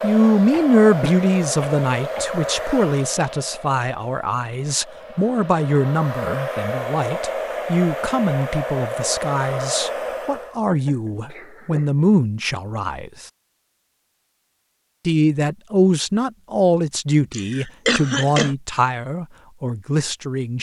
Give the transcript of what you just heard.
You meaner beauties of the night, which poorly satisfy our eyes, more by your number than your light, you common people of the skies, what are you when the moon shall rise? He that owes not all its duty to gaudy tire or glistering